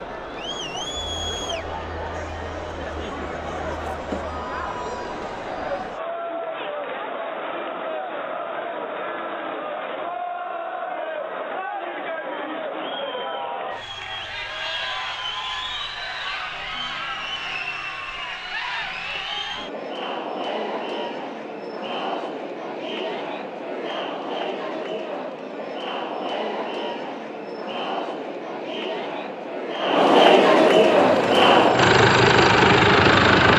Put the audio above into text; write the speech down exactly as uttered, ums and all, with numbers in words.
(no speech)